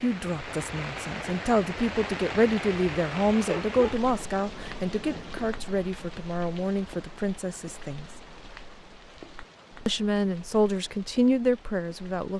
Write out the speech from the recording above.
You drop this nonsense and tell the people to get ready to leave their homes and to go to Moscow and to get carts ready for tomorrow morning for the princess's things. Militiamen and soldiers continued their prayers without looking